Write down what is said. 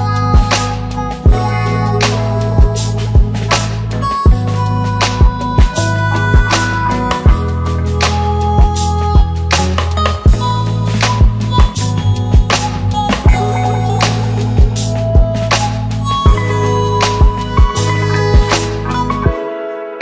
(no speech)